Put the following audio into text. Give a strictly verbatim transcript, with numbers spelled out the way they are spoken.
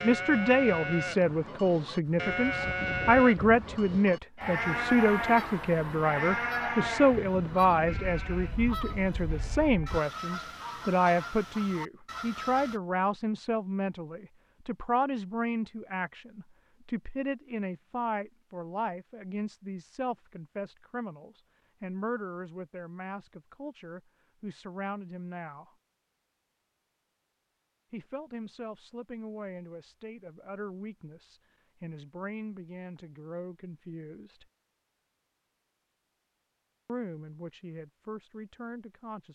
Mister Dale, he said with cold significance, I regret to admit that your pseudo-taxicab driver was so ill-advised as to refuse to answer the same questions that I have put to you. He tried to rouse himself mentally, to prod his brain to action, to pit it in a fight for life against these self-confessed criminals and murderers with their mask of culture who surrounded him now. He felt himself slipping away into a state of utter weakness, and his brain began to grow confused. The room in which he had first returned to consciousness